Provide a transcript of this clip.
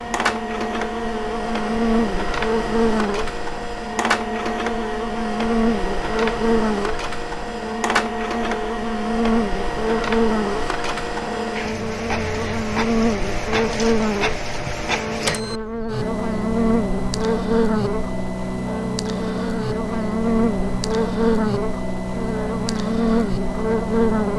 (no speech)